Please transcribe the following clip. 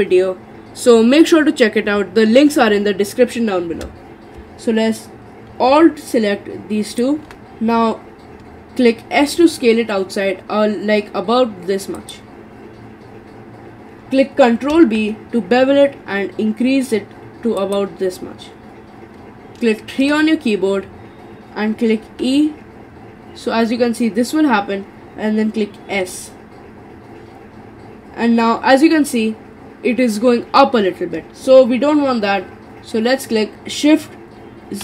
video, so make sure to check it out. The links are in the description down below. So let's alt select these two. Now click S to scale it outside, like about this much. Click Ctrl B to bevel it and increase it to about this much. Click 3 on your keyboard and click E. So as you can see, this will happen, and then click S. And now as you can see, it is going up a little bit, so we don't want that. So let's click Shift